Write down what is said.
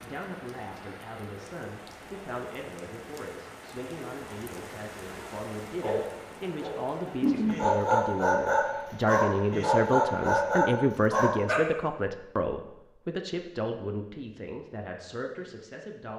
Down at the lab and out in the sun, we found Edward in the forest, swinging on a beetle castle performing a fiddle in which all the beasts appear and deliver, jargoning into several tongues, and every verse begins with the couplet, "Crow," with the chipped old wooden tea things that had served her successive dogs.